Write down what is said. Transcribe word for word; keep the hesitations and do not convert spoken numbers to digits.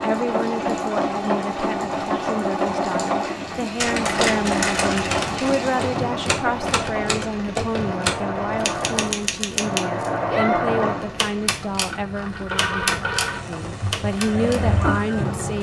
Everyone at the fort had made a pet of Captain Douglas' daughter, the harum scarum who would rather dash across the prairies on her pony like a wild Comanche Indian than play with the finest doll ever imported into the country. But he knew that Arn would save